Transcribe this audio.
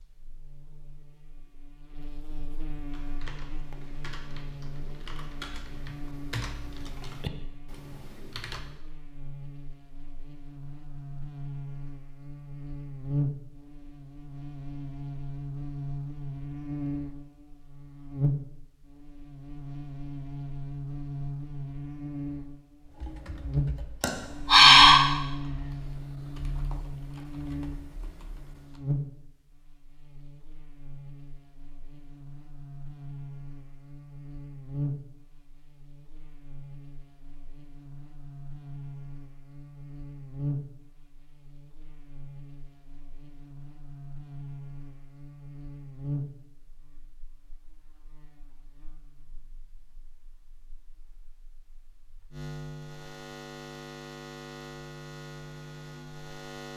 (no speech)